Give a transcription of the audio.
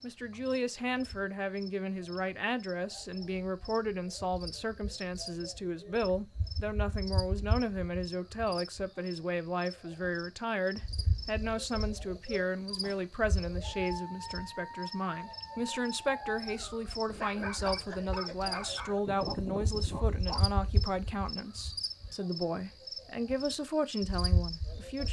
Mr. Julius Hanford, having given his right address, and being reported in solvent circumstances as to his bill, though nothing more was known of him at his hotel except that his way of life was very retired, had no summons to appear, and was merely present in the shades of Mr. Inspector's mind. Mr. Inspector, hastily fortifying himself with another glass, strolled out with a noiseless foot and an unoccupied countenance. Said the boy, "And give us a fortune-telling one. The future